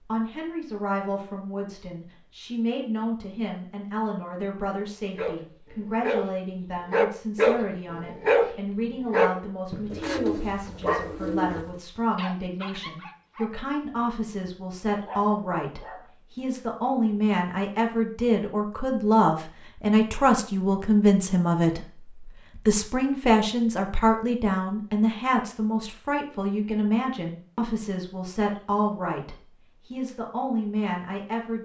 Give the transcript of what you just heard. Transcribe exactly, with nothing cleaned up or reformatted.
On Henry's arrival from Woodston, she made known to him and Eleanor their brother's safety, congratulating them with sincerity on it, and reading aloud the most material passages of her letter with strong indignation. "Your kind offices will set all right. He is the only man I ever did or could love, and I trust you will convince him of it. The spring fashions are partly down, and the hats the most frightful you can imagine. Offices will set all right. He is the only man I ever